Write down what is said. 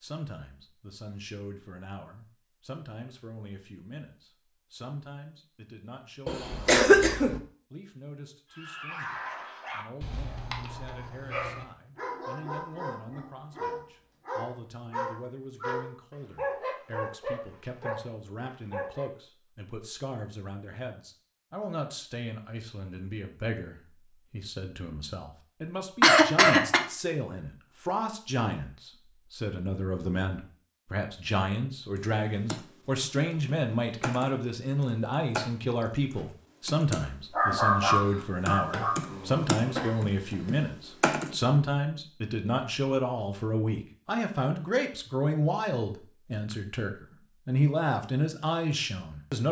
Sometimes the sun showed for an hour, sometimes for only a few minutes. Sometimes it did not show at all. Leif noticed two strangers, an old man who sat at Eric's side, and a young woman on the crossbench. All the time the weather was growing colder. Eric's people kept themselves wrapped in their cloaks and put scarves around their heads. "I will not stay in Iceland and be a beggar," he said to himself. "It must be giants that sail in it. Frost giants," said another of the men. "Perhaps giants or dragons or strange men might come out of this inland ice and kill our people." Sometimes the sun showed for an hour, sometimes for only a few minutes. Sometimes it did not show at all for a week. "I have found grapes growing wild," answered Tyrker, and he laughed and his eyes shone.